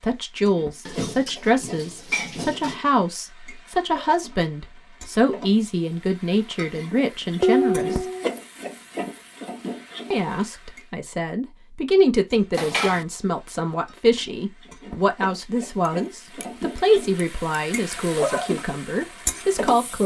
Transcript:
Such jewels, such dresses, such a house, such a husband, so easy and good-natured and rich and generous. I asked, I said, beginning to think that his yarn smelt somewhat fishy, what house this was. The place, he replied, as cool as a cucumber, is called